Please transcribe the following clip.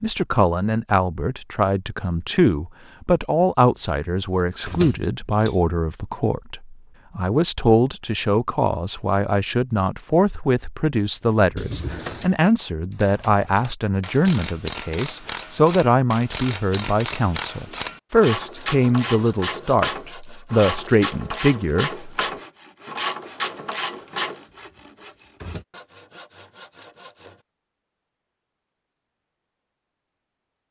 Mr. Cullen and Albert tried to come too, but all outsiders were excluded by order of the court. I was told to show cause why I should not forthwith produce the letters, and answered that I asked an adjournment of the case so that I might be heard by counsel. First came the little start, the straightened figure,